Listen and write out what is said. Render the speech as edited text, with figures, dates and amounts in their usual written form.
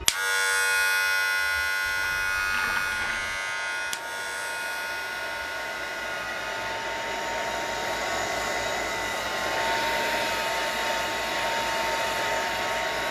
(no speech)